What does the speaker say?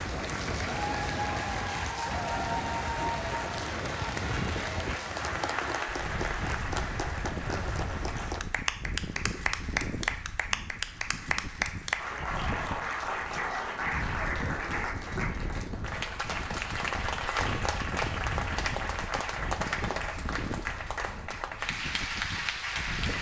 (no speech)